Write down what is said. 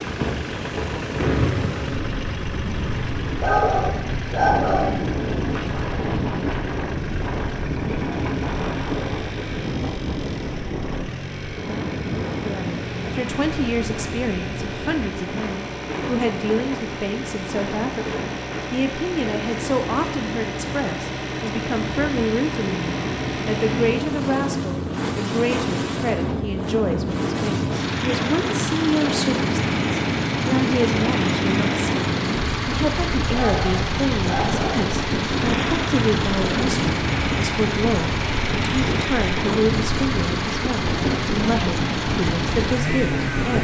After 20 years' experience of hundreds of men who had dealings with banks in South Africa, the opinion I had so often heard expressed has become firmly rooted in me, that the greater the rascal, the greater the credit he enjoys with his bank. He is one singular circumstance wherein he has managed to succeed. He had not the air of being wholly at his ease, nor affected by amusement, as for Blow, from time to time to move his finger in his mouth, and mutter, "Who wants the biscuit?" and